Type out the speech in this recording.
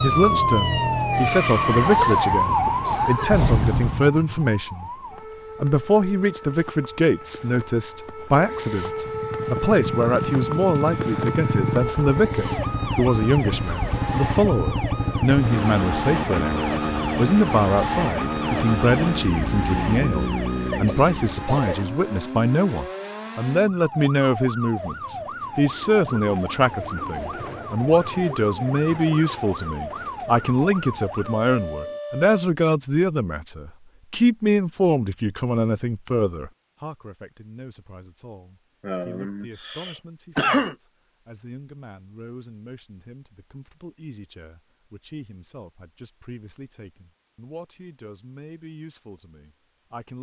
His lunch done, he set off for the vicarage again, intent on getting further information. And before he reached the vicarage gates, noticed, by accident, a place whereat he was more likely to get it than from the vicar, who was a youngish man. The follower, knowing his man was safe for an hour, was in the bar outside, eating bread and cheese and drinking ale, and Bryce's surprise was witnessed by no one. And then let me know of his movement. He's certainly on the track of something, and what he does may be useful to me. I can link it up with my own work. And as regards the other matter, keep me informed if you come on anything further. Harker affected no surprise at all. He looked the astonishment he felt as the younger man rose and motioned him to the comfortable easy chair which he himself had just previously taken. And what he does may be useful to me. I can